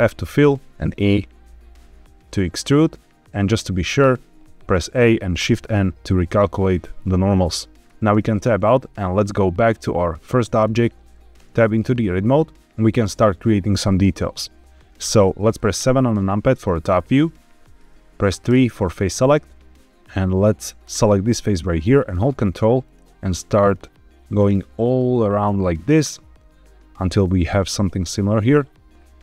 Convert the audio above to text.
F to fill and E to extrude. And just to be sure, press A and Shift N to recalculate the normals. Now we can tab out and let's go back to our first object, tab into the edit mode, and we can start creating some details. So let's press 7 on the numpad for a top view, press 3 for face select, and let's select this face right here and hold Ctrl and start going all around like this until we have something similar here.